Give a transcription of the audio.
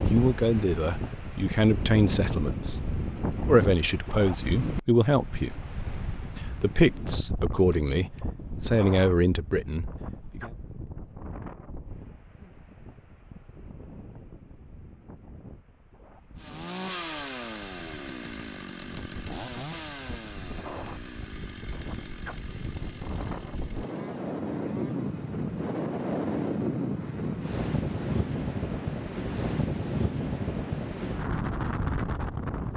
You will go thither, you can obtain settlements, or if any should oppose you, we will help you." The Picts, accordingly, sailing over into Britain, began